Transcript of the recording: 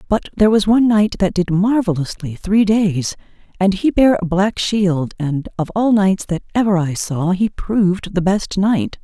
But there was one knight that did marvellously 3 days, and he bare a black shield, and of all knights that ever I saw, he proved the best knight.